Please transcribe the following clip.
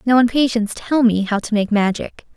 Now when patients tell me how to make magic,